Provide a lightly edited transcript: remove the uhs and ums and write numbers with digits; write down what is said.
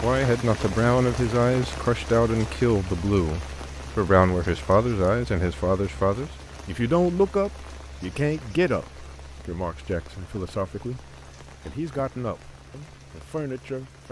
Why had not the brown of his eyes crushed out and killed the blue? For brown were his father's eyes and his father's father's. If you don't look up, you can't get up, remarks Jackson philosophically. And he's gotten up. The furniture